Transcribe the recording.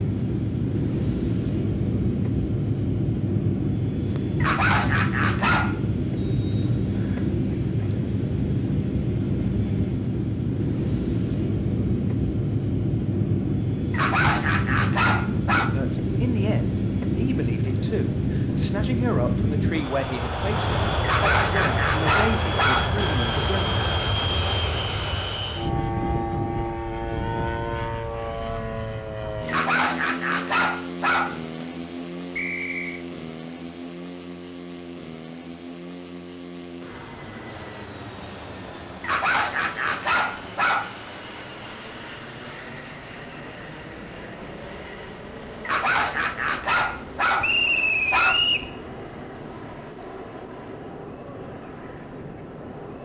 Snatching her up from the tree where he had placed her, set her down on a daisy that was growing on the ground.